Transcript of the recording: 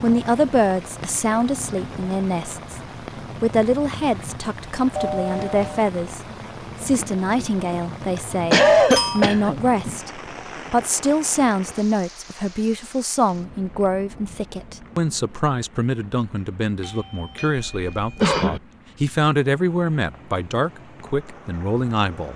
when the other birds are sound asleep in their nests, with their little heads tucked comfortably under their feathers. Sister Nightingale, they say, may not rest, but still sounds the notes of her beautiful song in grove and thicket. When surprise permitted Duncan to bend his look more curiously about the spot, he found it everywhere met by dark, quick, and rolling eyeballs.